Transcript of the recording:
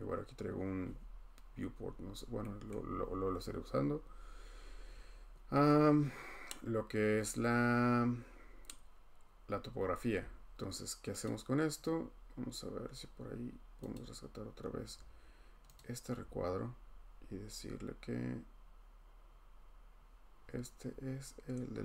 Igual aquí traigo un viewport, no sé, bueno, lo estaré usando. Lo que es la topografía. Entonces, ¿qué hacemos con esto? Vamos a ver si por ahí podemos rescatar otra vez este recuadro y decirle que este es el del